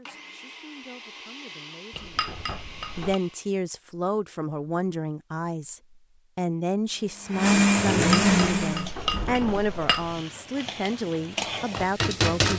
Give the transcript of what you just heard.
She seemed overcome with amazement. Then tears flowed from her wondering eyes, and then she smiled suddenly again, and one of her arms slid tenderly about the broken